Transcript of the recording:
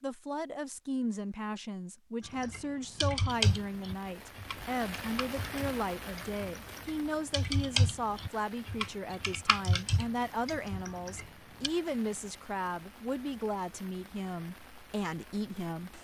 The flood of schemes and passions, which had surged so high during the night, ebbed under the clear light of day. He knows that he is a soft, flabby creature at this time, and that other animals, even Mrs. Crab, would be glad to meet him and eat him.